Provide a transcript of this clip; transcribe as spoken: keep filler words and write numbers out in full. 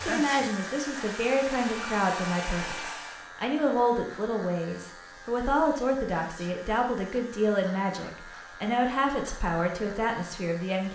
Imagine that this was the very kind of crowd for my purpose. I knew of old its little ways, for with all its orthodoxy it dabbled a good deal in magic, and owed half its power to its atmosphere of the